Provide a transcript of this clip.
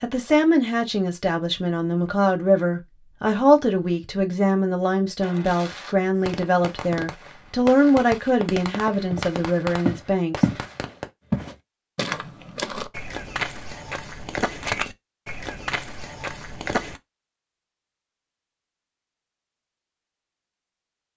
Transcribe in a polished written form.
At the salmon hatching establishment on the McLeod River, I halted a week to examine the limestone belt grandly developed there, to learn what I could of the inhabitants of the river and its banks.